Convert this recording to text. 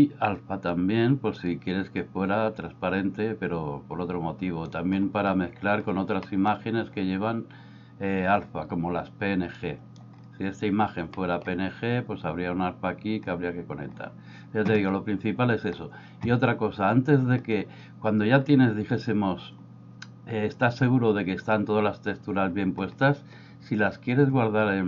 Y alfa también, por si quieres que fuera transparente, pero por otro motivo. También para mezclar con otras imágenes que llevan alfa, como las PNG. Si esta imagen fuera PNG, pues habría un alfa aquí que habría que conectar. Ya te digo, lo principal es eso. Y otra cosa, antes de que, cuando ya tienes, dijésemos, estás seguro de que están todas las texturas bien puestas, si las quieres guardar en